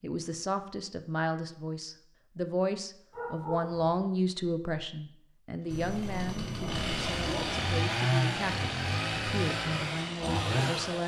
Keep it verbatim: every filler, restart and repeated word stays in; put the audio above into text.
It was the softest of mildest voice, the voice of one long used to oppression, and the young man who was supposed to be a Catholic appeared from behind the